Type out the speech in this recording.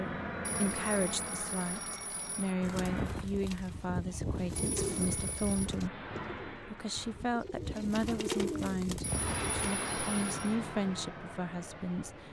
encouraged the slight, merry way of viewing her father's acquaintance with Mr. Thornton, because she felt that her mother was inclined to look upon this new friendship of her husband's